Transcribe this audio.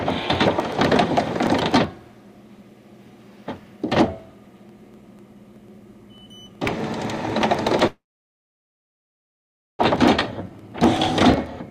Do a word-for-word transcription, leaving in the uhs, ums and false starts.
(no speech)